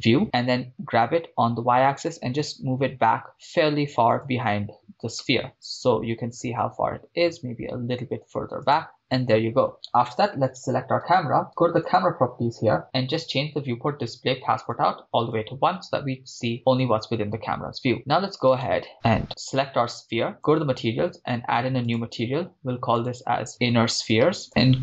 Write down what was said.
view and then grab it on the y-axis and just move it back fairly far behind the sphere. So you can see how far it is, maybe a little bit further back. And there you go. After that, let's select our camera, go to the camera properties here and just change the viewport display passport out all the way to 1 so that we see only what's within the camera's view. Now let's go ahead and select our sphere, go to the materials and add in a new material. We'll call this as inner spheres and